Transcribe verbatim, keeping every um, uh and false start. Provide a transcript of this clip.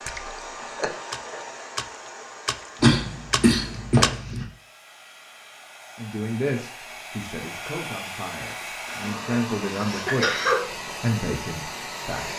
Doing this, he set his coat on fire and sprinkled it underfoot and baked it back.